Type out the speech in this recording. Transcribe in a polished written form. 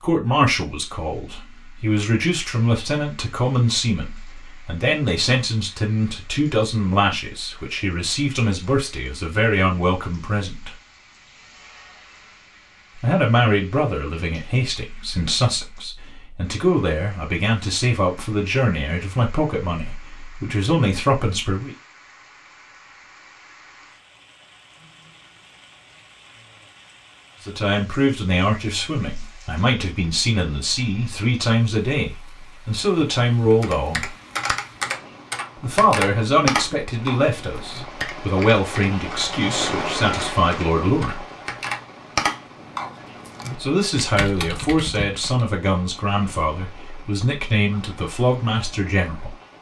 Court-martial was called. He was reduced from lieutenant to common seaman, and then they sentenced him to 24 lashes, which he received on his birthday as a very unwelcome present. I had a married brother living at Hastings, in Sussex, and to go there I began to save up for the journey out of my pocket money, which was only 3d per week. That I improved in the art of swimming. I might have been seen in the sea 3 times a day, and so the time rolled on. The father has unexpectedly left us, with a well-framed excuse which satisfied Lord Lorne. So this is how the aforesaid son of a gun's grandfather was nicknamed the Flogmaster General.